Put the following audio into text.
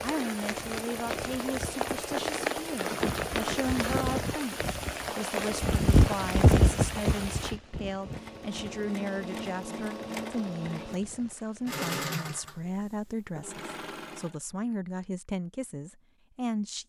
I only meant to relieve Octavia's superstitious view by showing her our pranks, was the whispered reply as Mrs. Snowdon's cheek paled and she drew nearer to Jasper. The women placed themselves in front and spread out their dresses. So the swineherd got his 10 kisses, and she